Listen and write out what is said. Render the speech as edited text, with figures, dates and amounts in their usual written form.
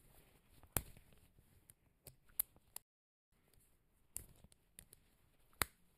(no speech)